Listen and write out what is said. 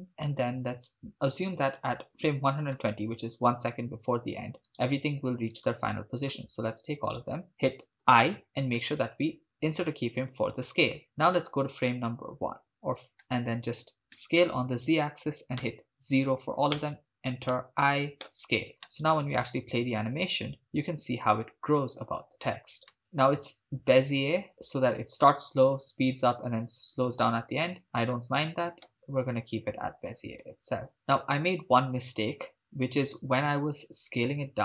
And then let's assume that at frame 120, which is 1 second before the end, everything will reach their final position. So let's take all of them, hit I, and make sure that we insert a keyframe for the scale. Now let's go to frame number 1, and then just scale on the Z-axis and hit 0 for all of them, enter I, scale. So now when we actually play the animation, you can see how it grows about the text. Now it's Bezier, so that it starts slow, speeds up, and then slows down at the end. I don't mind that. We're going to keep it at Bezier itself. Now I made one mistake, which is when I was scaling it down,